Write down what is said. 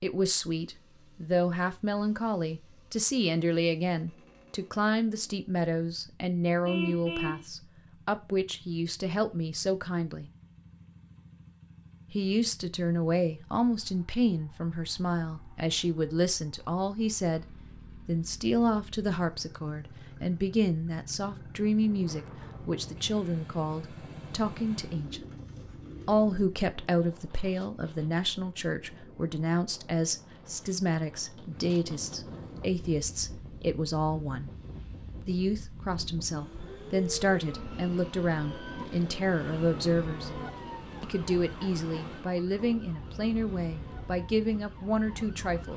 It was sweet, though half melancholy, to see Enderley again, to climb the steep meadows and narrow mule paths, up which he used to help me so kindly. He used to turn away, almost in pain, from her smile, as she would listen to all he said, then steal off to the harpsichord and begin that soft dreamy music which the children called "talking to angels." All who kept out of the pale of the national church were denounced as schismatics, Deists, atheists. It was all one. The youth crossed himself, then started and looked around, in terror of observers. He could do it easily, by living in a plainer way, by giving up one or two trifles